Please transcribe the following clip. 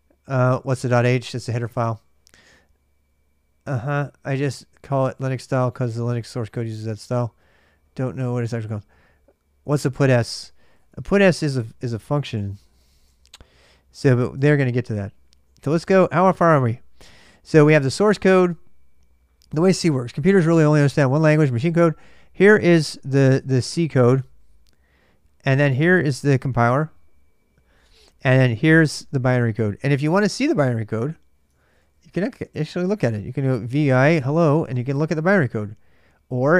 What's the .h? It's a header file. I just call it Linux style because the Linux source code uses that style. Don't know what it's actually called. What's a put_s? A put_s is a function. So but they're going to get to that. So let's go. How far are we? So we have the source code. The way C works, computers really only understand one language, machine code. Here is the C code, and then here is the compiler, and then here's the binary code. And if you want to see the binary code, you can actually look at it. You can go VI hello, and you can look at the binary code. Or